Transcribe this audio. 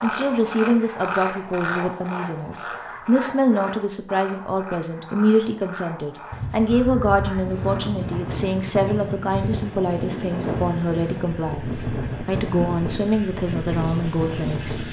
instead of receiving this abrupt proposal with uneasiness. Miss Milner, to the surprise of all present, immediately consented, and gave her guardian an opportunity of saying several of the kindest and politest things upon her ready compliance. Tried to go on swimming with his other arm and both legs,